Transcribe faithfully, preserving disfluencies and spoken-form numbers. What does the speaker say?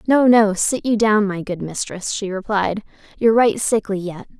"No, no, sit you down, my good mistress," she replied. "You're right sickly yet.